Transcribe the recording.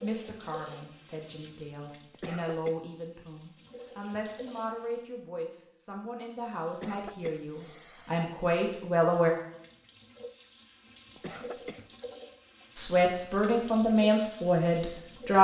"Mr. Carman," said Jim Dale in a low, even tone, "unless you moderate your voice, someone in the house might hear you. I am quite well aware." Sweat spurting from the man's forehead